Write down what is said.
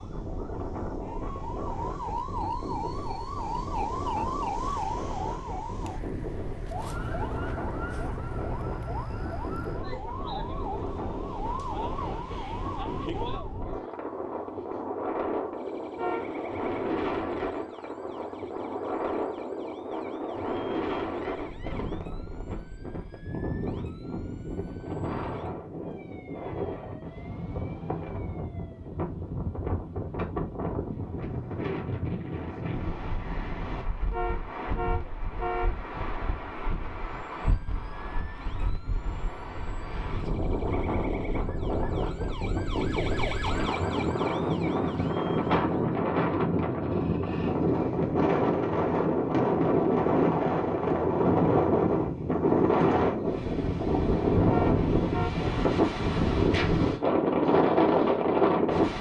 (no speech)